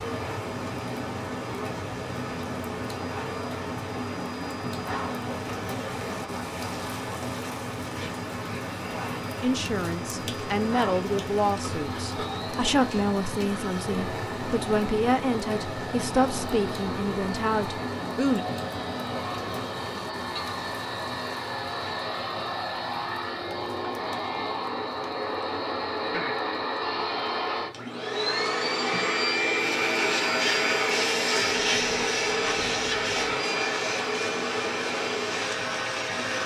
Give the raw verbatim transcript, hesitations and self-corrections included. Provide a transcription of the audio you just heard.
Insurance, and meddled with lawsuits. A shocked man was saying something, but when Pierre entered, he stopped speaking and went out. Una!